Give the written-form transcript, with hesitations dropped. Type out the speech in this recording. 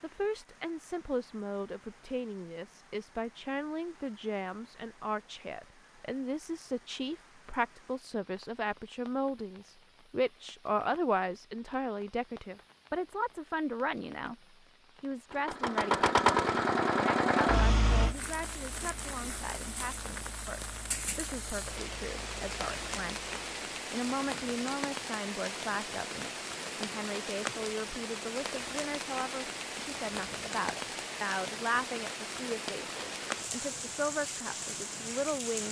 The first and simplest mode of obtaining this is by channeling the jambs and archhead, and this is the chief practical service of aperture moldings, which are otherwise entirely decorative. But it's lots of fun to run, you know. He was dressed and ready for it. He gradually crept alongside and passed him his first. This was perfectly true, as far as went. In a moment, the enormous signboard flashed up in it, and Henry faithfully repeated the list of winners. However, she said nothing about it, bowed, laughing at the sea of faces, and took the silver cup with its little wings